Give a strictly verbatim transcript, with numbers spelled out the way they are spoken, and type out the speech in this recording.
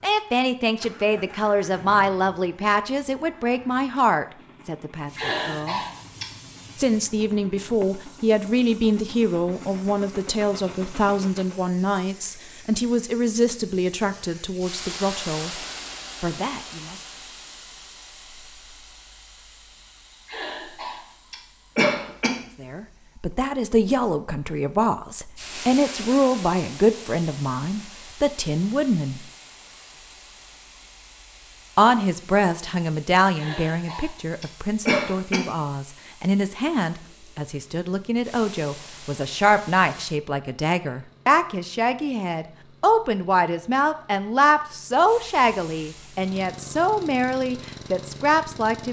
If anything should fade the colors of my lovely patches, it would break my heart, said the Patchwork Girl. Since the evening before, he had really been the hero of one of the tales of the Thousand and One Nights, and he was irresistibly attracted towards the grotto. For that you must... there, but that is the yellow country of Oz, and it's ruled by a good friend of mine, the Tin Woodman. On his breast hung a medallion bearing a picture of Princess Dorothy of Oz, and in his hand, as he stood looking at Ojo, was a sharp knife shaped like a dagger. Back his shaggy head, opened wide his mouth, and laughed so shaggily and yet so merrily that Scraps liked him